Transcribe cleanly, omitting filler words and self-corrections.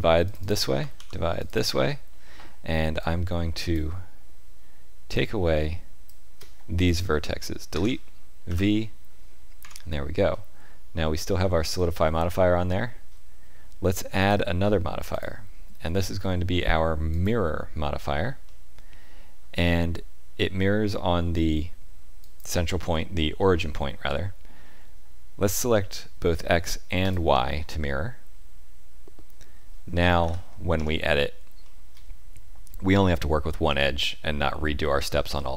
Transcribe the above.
divide this way, and I'm going to take away these vertexes. Delete V, and there we go. Now we still have our solidify modifier on there. Let's add another modifier, and this is going to be our mirror modifier, and it mirrors on the central point, the origin point rather. Let's select both X and Y to mirror. Now when we edit, we only have to work with one edge and not redo our steps on all